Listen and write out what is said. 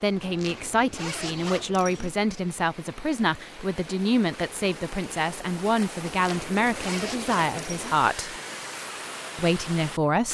Then came the exciting scene in which Laurie presented himself as a prisoner with the denouement that saved the princess and won for the gallant American the desire of his heart. Waiting there for us